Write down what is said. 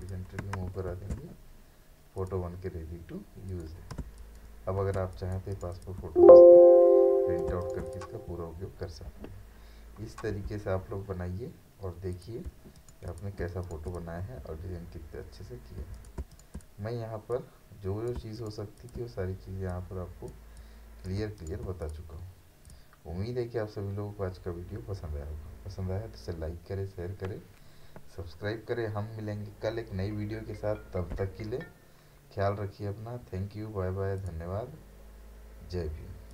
Presented में move करा देंगे। फ़ोटो बन के रेडी टू यूज़ है। अब अगर आप चाहें तो पासपोर्ट फ़ोटो प्रिंट आउट करके इसका पूरा उपयोग कर सकते हैं। इस तरीके से आप लोग बनाइए और देखिए कि आपने कैसा फ़ोटो बनाया है और डिज़ाइन कितने अच्छे से किया है। मैं यहाँ पर जो चीज़ हो सकती थी वो सारी चीज़ें यहाँ पर आपको क्लियर बता चुका हूँ। उम्मीद है कि आप सभी लोगों को आज का वीडियो पसंद आया होगा। पसंद आया तो इसे लाइक करें, शेयर करें, सब्सक्राइब करें। हम मिलेंगे कल एक नई वीडियो के साथ। तब तक के लिए ख्याल रखिए अपना। थैंक यू, बाय बाय, धन्यवाद, जय भीम।